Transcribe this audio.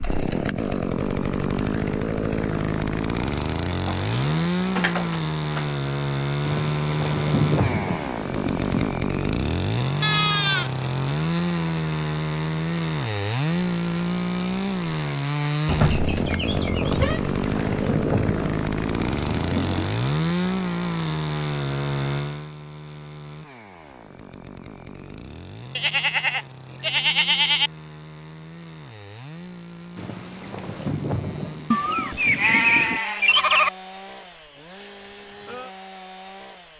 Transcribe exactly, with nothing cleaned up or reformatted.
(no speech)